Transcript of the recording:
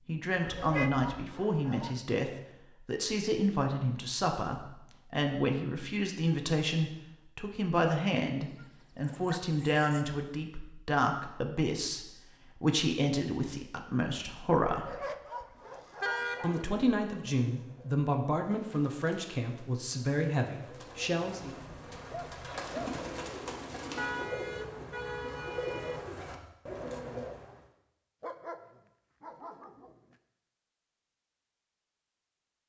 He dreamt on the night before he met his death that Caesar invited him to supper, and when he refused the invitation, took him by the hand and forced him down into a deep dark abyss, which he entered with the utmost horror. On the 29th of June, the bombardment from the French camp was very heavy. Shells...